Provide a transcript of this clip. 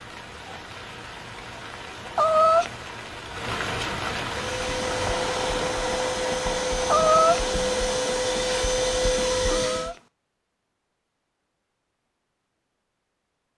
(no speech)